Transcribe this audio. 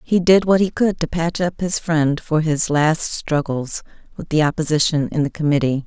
He did what he could to patch up his friend for his last struggles with the opposition in the committee.